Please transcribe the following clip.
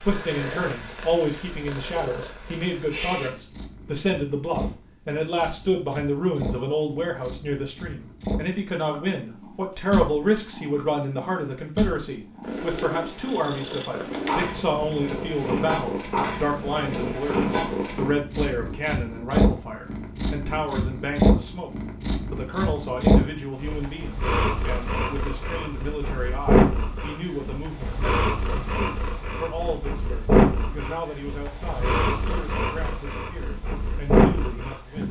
Twisting and turning, always keeping in the shadows, he made good progress, descended the bluff, and at last stood behind the ruins of an old warehouse near the stream. And if he could not win, what terrible risks he would run in the heart of the Confederacy, with perhaps 2 armies to fight. Dick saw only the field of battle, dark lines and blurs, the red flare of cannon and rifle fire, and towers and banks of smoke. But the colonel saw individual human beings, and, with his trained military eye, he knew what the movements meant for all Vicksburg, because now that he was outside, his fears for Grant disappeared, and he knew that he must win.